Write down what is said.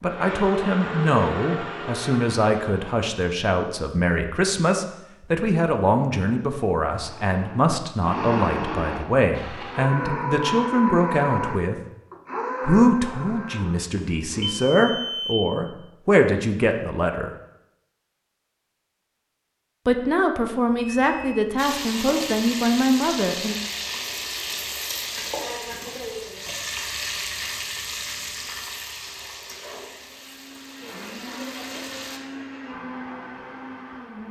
But I told him no, as soon as I could hush their shouts of Merry Christmas, that we had a long journey before us and must not alight by the way. And the children broke out with, "Who told you, Mr. Deasy, sir?" or "Where did you get the letter?" But now perform exactly the task imposed on you by my mother.